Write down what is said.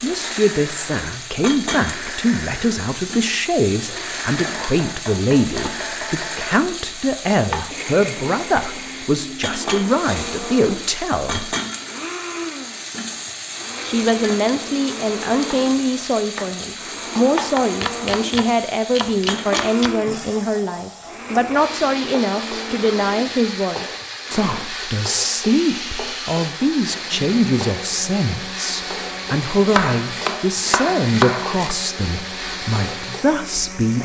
Monsieur Dessein came back to let us out of the chaise, and acquaint the lady, the Count de L., her brother, was just arrived at the hotel. She was immensely and unfeignedly sorry for him, more sorry than she had ever been for anyone in her life, but not sorry enough to deny his worry. Soft as sleep are these changes of sense, and her eyes discerned across them might thus be